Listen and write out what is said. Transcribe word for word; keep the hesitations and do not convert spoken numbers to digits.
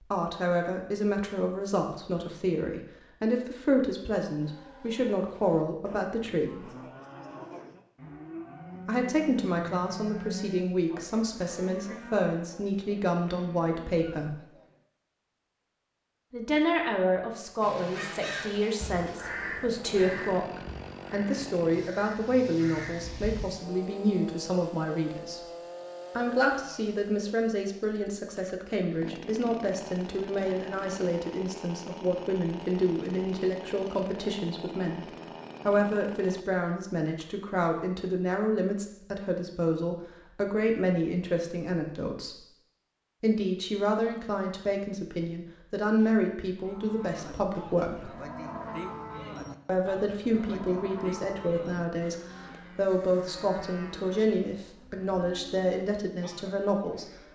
Art, however, is a matter of result, not of theory, and if the fruit is pleasant, we should not quarrel about the tree. I had taken to my class on the preceding week some specimens of ferns neatly gummed on white paper. The dinner hour of Scotland sixty years since was two o'clock, and this story about the Waverley novels may possibly be new to some of my readers. I am glad to see that Miss Ramsay's brilliant success at Cambridge is not destined to remain an isolated instance of what women can do in intellectual competitions with men. However, Phyllis Brown has managed to crowd into the narrow limits at her disposal a great many interesting anecdotes. Indeed, she rather inclined to Bacon's opinion that unmarried people do the best public work. However, that few people read Miss Edgeworth nowadays, though both Scott and Turgenev acknowledged their indebtedness to her novels,